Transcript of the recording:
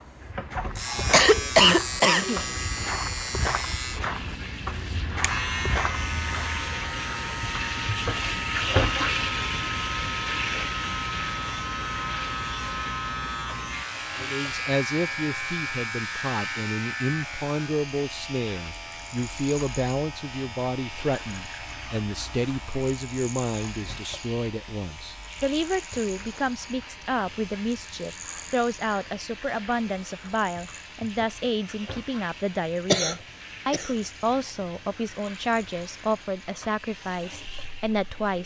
It is as if your feet have been caught in an imponderable snare. You feel the balance of your body threatened, and the steady poise of your mind is destroyed at once. The liver, too, becomes mixed up with the mischief, throws out a superabundance of bile, and thus aids in keeping up the diarrhea. High priest also, of his own charges, offered a sacrifice, and not twice